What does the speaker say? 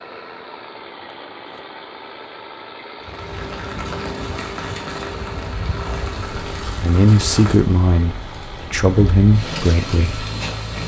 And in his secret mind it troubled him greatly.